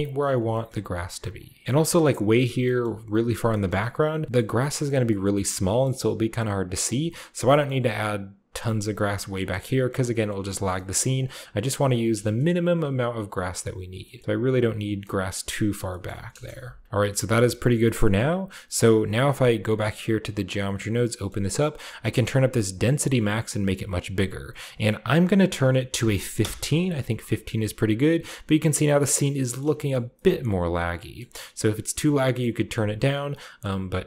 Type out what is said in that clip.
where I want the grass to be. And also like way here really far in the background, the grass is going to be really small and so it'll be kind of hard to see. So I don't need to add tons of grass way back here because again it will just lag the scene. I just want to use the minimum amount of grass that we need. So I really don't need grass too far back there. Alright, so that is pretty good for now. So now if I go back here to the geometry nodes, open this up, I can turn up this density max and make it much bigger. And I'm going to turn it to a 15. I think 15 is pretty good, but you can see now the scene is looking a bit more laggy. So if it's too laggy, you could turn it down, but